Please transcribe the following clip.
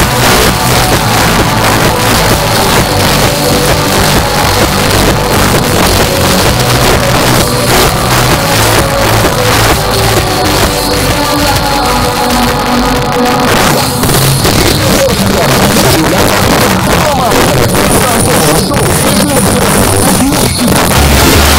(no speech)